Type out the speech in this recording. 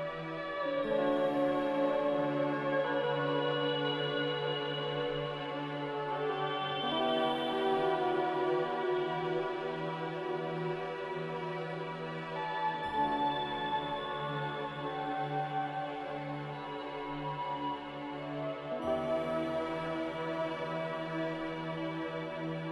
(no speech)